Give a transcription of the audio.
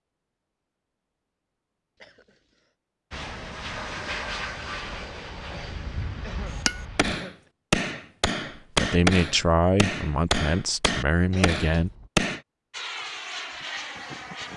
They may try, a month hence, to marry me again.